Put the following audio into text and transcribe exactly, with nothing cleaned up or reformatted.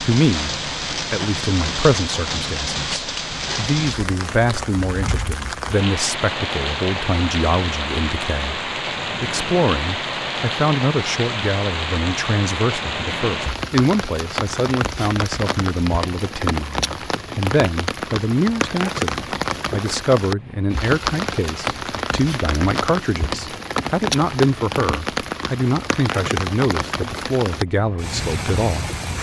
To me, at least in my present circumstances, these would be vastly more interesting than this spectacle of old-time geology in decay. Exploring, I found another short gallery running transversely to the first. In one place, I suddenly found myself near the model of a tin mine, and then, by the merest accident, I discovered in an airtight case two dynamite cartridges. Had it not been for her, I do not think I should have noticed that the floor of the gallery sloped at all.